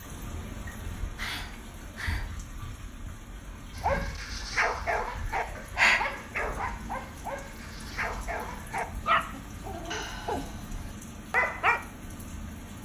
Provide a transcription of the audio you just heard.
(no speech)